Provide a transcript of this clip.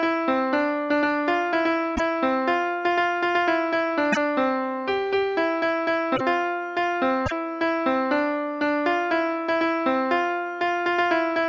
(no speech)